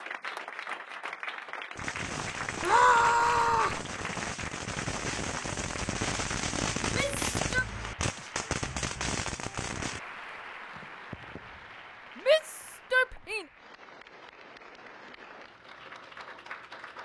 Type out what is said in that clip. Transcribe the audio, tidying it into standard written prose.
(no speech)